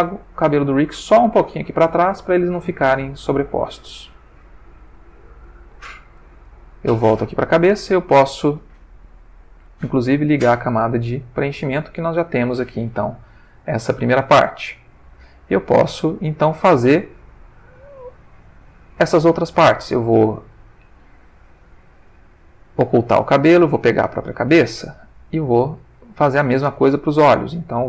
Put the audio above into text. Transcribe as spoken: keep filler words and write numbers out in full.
o cabelo do Rick só um pouquinho aqui para trás, para eles não ficarem sobrepostos. Eu volto aqui para a cabeça, eu posso, inclusive, ligar a camada de preenchimento que nós já temos aqui, então, essa primeira parte. Eu posso, então, fazer essas outras partes. Eu vou ocultar o cabelo, vou pegar a própria cabeça e vou fazer a mesma coisa para os olhos. Então,